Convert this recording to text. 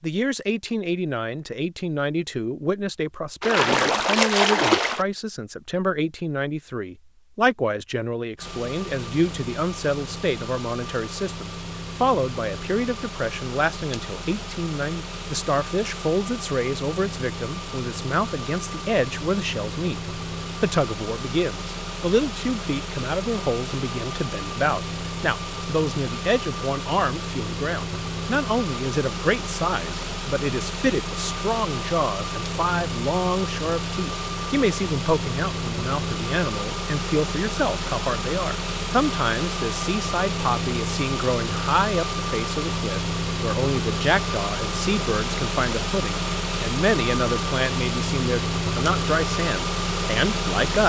The years 1889 to 1892 witnessed a prosperity that culminated in a crisis in September 1893, likewise generally explained as due to the unsettled state of our monetary system, followed by a period of depression lasting until 1890. The starfish folds its rays over its victim with its mouth against the edge where the shells meet. The tug-of-war begins. The little tube feet come out of their holes and begin to bend about. Now, those near the edge of one arm feel the ground. Not only is it of great size, but it is fitted with strong jaws and 5 long, sharp teeth. You may see them poking out from the mouth of the animal and feel for yourself how hard they are. Sometimes this seaside poppy is seen growing high up the face of the cliff, where only the jackdaw and seabirds can find a footing, and many another plant may be seen there, but not dry sand. And, like us,